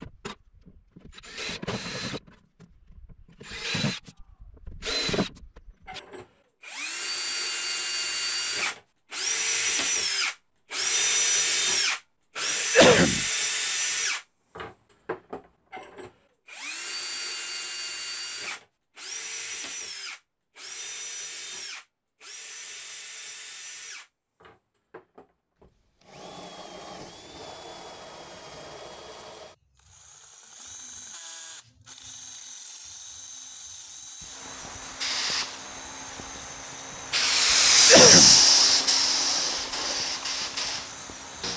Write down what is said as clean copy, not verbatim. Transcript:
(no speech)